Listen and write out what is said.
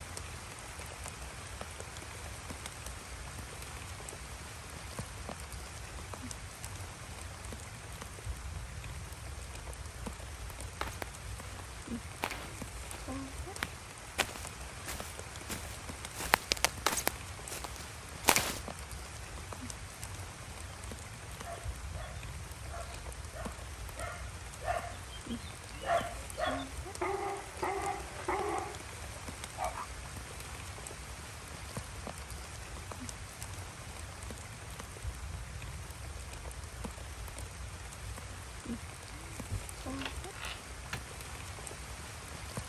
(no speech)